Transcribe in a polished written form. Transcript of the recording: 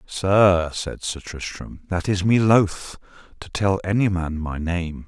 "Sir," said Sir Tristram, "that is me loath, to tell any man my name."